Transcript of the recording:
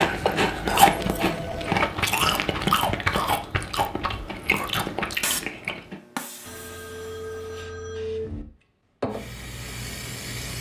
(no speech)